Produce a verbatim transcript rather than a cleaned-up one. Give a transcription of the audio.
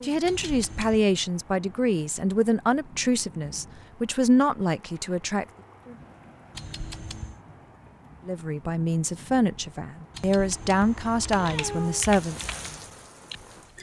She had introduced palliations by degrees and with an unobtrusiveness which was not likely to attract delivery by means of furniture van. Mira's downcast eyes when the servant